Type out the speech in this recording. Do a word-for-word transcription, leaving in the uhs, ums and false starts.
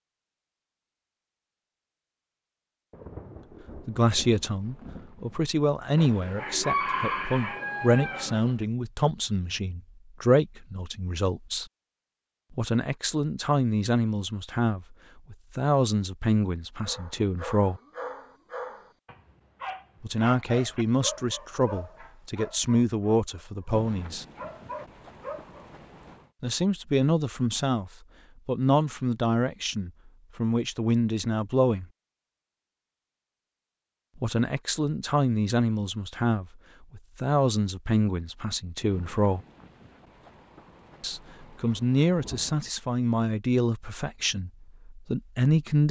The Glacier Tongue, or pretty well anywhere except Hut Point. Rennick sounding with Thompson machine. Drake noting results. What an excellent time these animals must have, with thousands of penguins passing to and fro. But in our case we must risk trouble to get smoother water for the ponies. There seems to be another from south, but none from the direction from which the wind is now blowing. What an excellent time these animals must have, with thousands of penguins passing to and fro. This comes nearer to satisfying my ideal of perfection than any condition